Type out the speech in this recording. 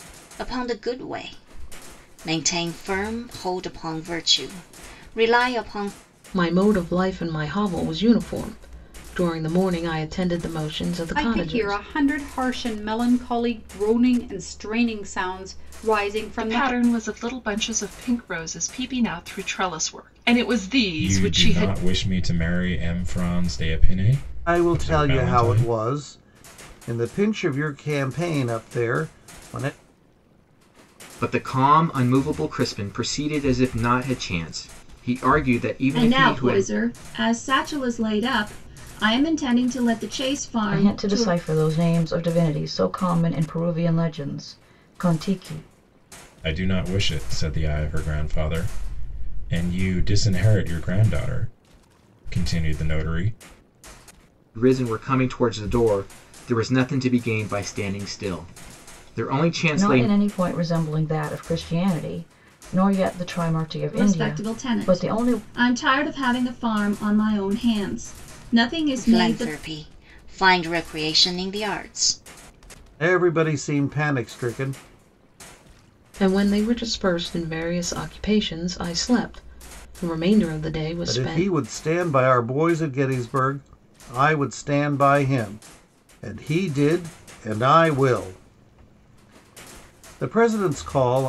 upon the good way. Maintain firm hold upon virtue. Rely upon... My mode of life in my hovel was uniform. During the morning I attended the motions of the cottagers. I could hear 100 harsh and melancholy groaning and straining sounds rising from the pattern was of little bunches of pink roses peeping out through trellis work, and it was these which she had... You do not wish me to marry M. Franz d'Épinay? I will tell you how it was. In the pinch of your campaign up there, when it... But the calm, unmovable Crispin proceeded as if naught had chanced. He argued that even if he... And now, Poyser, as Satchel is laid up, I am intending to let the Chase farm... I hint to decipher those names of divinities so common in Peruvian legends. Kontiki. I do not wish it, said the eye of her grandfather. And you disinherit your granddaughter, continued the notary. Risen were coming towards the door. There was nothing to be gained by standing still. Their only chance lay... Not at any point resembling that of Christianity, nor yet the Trimarty of India. Respectable tenant. But the only... I'm tired of having a farm on my own hands. Nothing is made... Philanthropy. Find recreation in the arts. Everybody seemed panic-stricken. And when they were dispersed in various occupations, I slept. The remainder of the day was spent... But if he would stand by our boys at Gettysburg, I would stand by him. And he did, and I will. The President's call